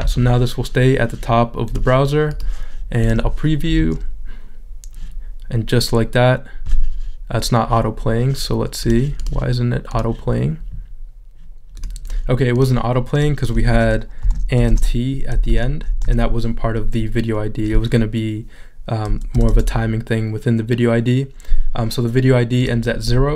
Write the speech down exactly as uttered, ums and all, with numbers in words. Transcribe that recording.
So now this will stay at the top of the browser, and I'll preview, and just like that, that's not auto playing. So let's see, why isn't it auto playing? Okay, it wasn't auto playing because we had and T at the end, and that wasn't part of the video I D. It was going to be um, more of a timing thing within the video I D. Um, so the video I D ends at zero.